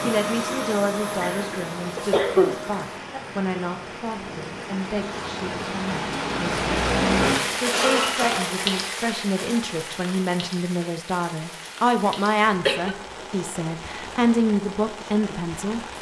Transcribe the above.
He led me to the door of his daughter's room and stood at the spot. When I knocked softly and begged that she would come out, his face brightened with an expression of interest when he mentioned the miller's daughter. "I want my answer," he said, handing me the book and the pencil.